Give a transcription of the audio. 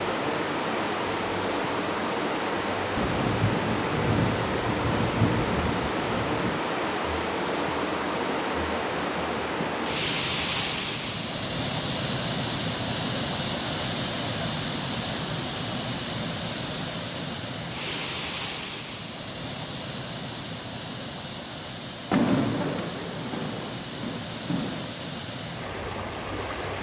(no speech)